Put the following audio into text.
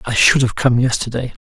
I should have come yesterday.